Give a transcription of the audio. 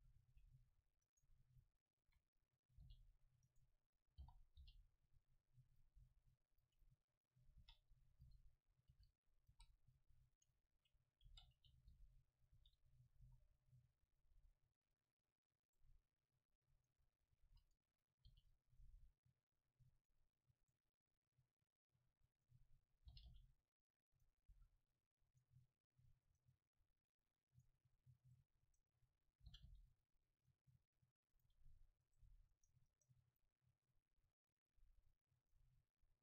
(no speech)